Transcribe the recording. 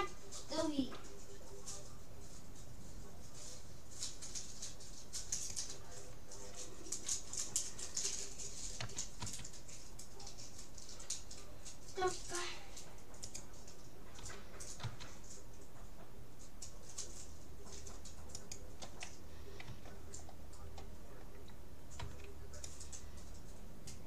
(no speech)